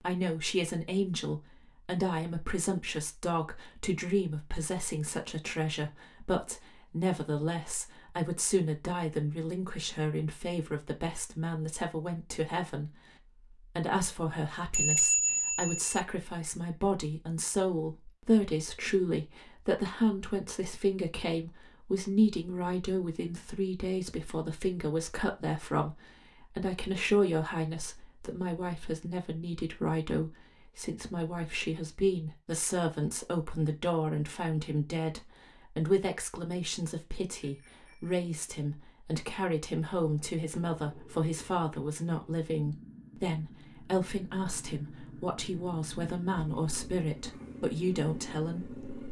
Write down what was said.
I know she is an angel, and I am a presumptuous dog to dream of possessing such a treasure, but, nevertheless, I would sooner die than relinquish her in favour of the best man that ever went to heaven. And as for her happiness, I would sacrifice my body and soul. Third is, truly, that the hand whence this finger came was kneading rye dough within 3 days before the finger was cut therefrom, and I can assure your highness that my wife has never kneaded rye dough since my wife she has been. The servants opened the door and found him dead, and with exclamations of pity raised him and carried him home to his mother, for his father was not living. Then Elphin asked him what he was, whether man or spirit. But you don't, Helen.